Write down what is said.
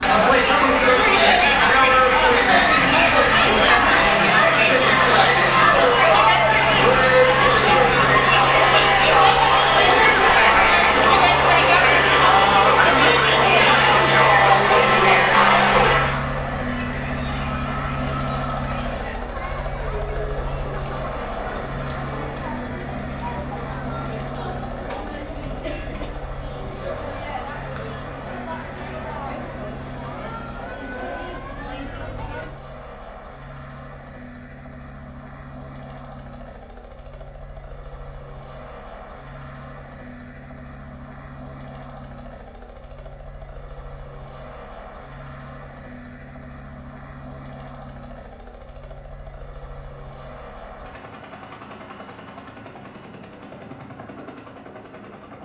(no speech)